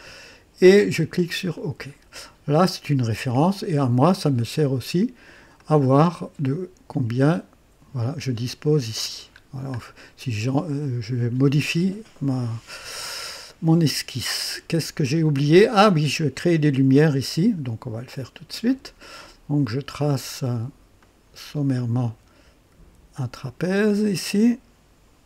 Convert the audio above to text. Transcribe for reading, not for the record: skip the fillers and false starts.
et je clique sur OK. Là, c'est une référence, et à moi, ça me sert aussi à voir de combien voilà, je dispose ici. Voilà, si je modifie mon esquisse. Qu'est-ce que j'ai oublié? Ah oui, je vais créer des lumières ici, donc on va le faire tout de suite. Donc je trace sommairement un trapèze ici.